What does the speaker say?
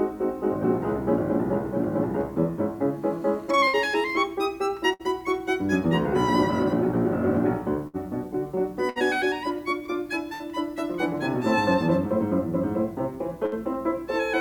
(no speech)